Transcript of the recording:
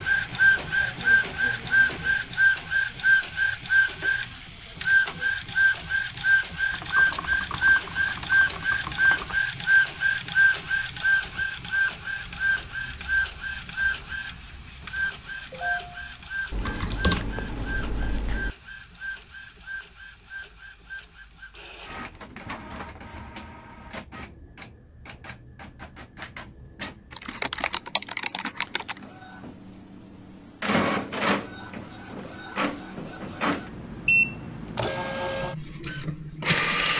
(no speech)